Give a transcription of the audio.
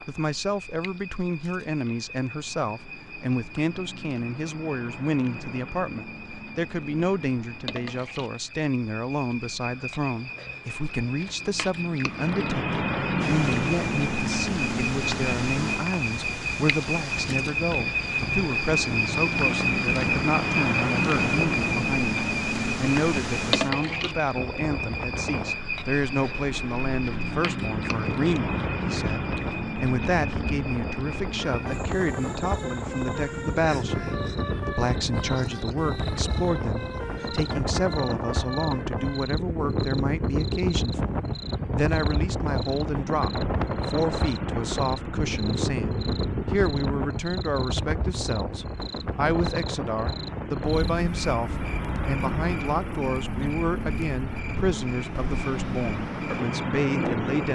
With myself ever between her enemies and herself, and with Kantos Kan and his warriors winning to the apartment, there could be no danger to Dejah Thoris standing there alone beside the throne. If we can reach the submarine undetected, we may yet meet the sea in which there are many islands where the blacks never go. The two were pressing me so closely that I could not turn when I heard movement behind me, and noted that the sound of the battle anthem had ceased. "There is no place in the land of the firstborn for a green one," he said. And with that, he gave me a terrific shove that carried me toppling from the deck of the battleship. The blacks in charge of the work explored them, taking several of us along to do whatever work there might be occasion for. Then I released my hold and dropped 4 feet to a soft cushion of sand. Here we were returned to our respective cells, I with Exodar, the boy by himself, and behind locked doors we were again prisoners of the firstborn. Bathed and lay down